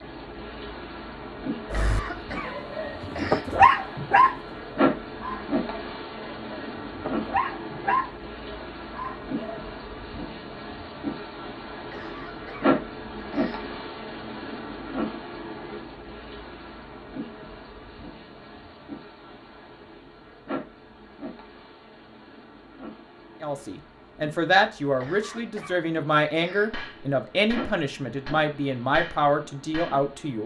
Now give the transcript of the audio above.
Elsie, and for that you are richly deserving of my anger and of any punishment it might be in my power to deal out to you.